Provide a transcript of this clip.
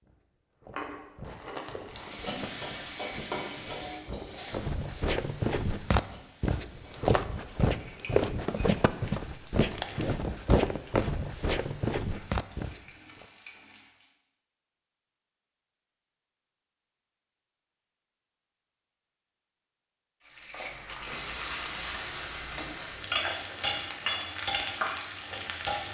(no speech)